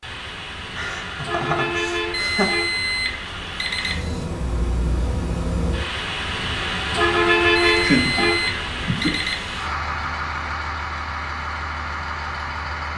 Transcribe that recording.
(no speech)